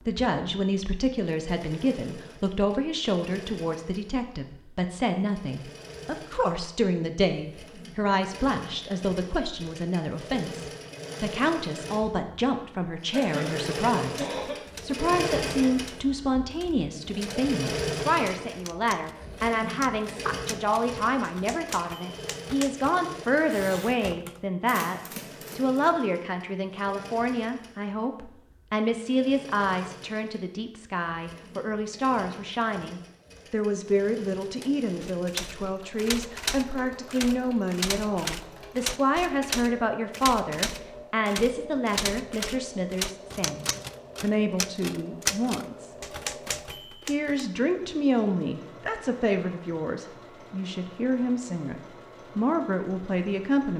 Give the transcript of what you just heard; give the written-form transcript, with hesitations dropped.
The judge, when these particulars had been given, looked over his shoulder towards the detective, but said nothing. "Of course, during the day." Her eyes flashed as though the question was another offense. The Countess all but jumped from her chair in her surprise. Surprise that seemed too spontaneous to be feigned. "Squire sent you a letter, and I'm having such a jolly time I never thought of it. He has gone further away than that, to a lovelier country than California, I hope." And Miss Celia's eyes turned to the deep sky, where early stars were shining. There was very little to eat in the village of 12 Trees, and practically no money at all. "The squire has heard about your father, and this is the letter Mr. Smithers sent." "Unable to once. Here's Drink to Me Only. That's a favorite of yours. You should hear him sing it. Margaret will play the accompaniment.